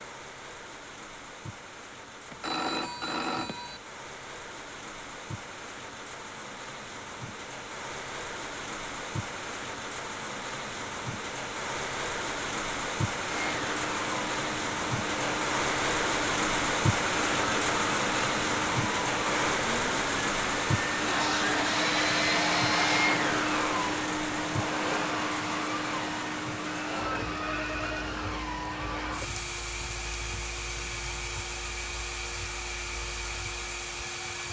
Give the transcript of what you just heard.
(no speech)